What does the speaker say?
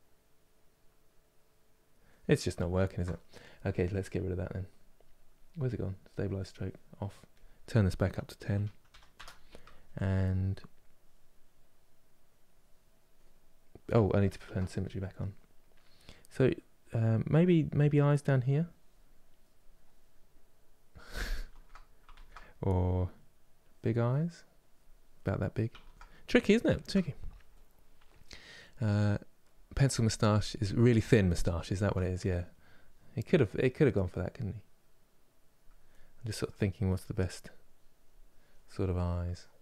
It's just not working, is it? Okay, let's get rid of that then. Where's it gone? Stabilize stroke off. Turn this back up to 10. And oh, I need to turn symmetry back on. So maybe eyes down here. Or big eyes. About that big. Tricky, isn't it? Tricky. Pencil moustache is really thin moustache. Is that what it is? Yeah. It could have gone for that, couldn't he? I'm just sort of thinking, what's the best sort of eyes?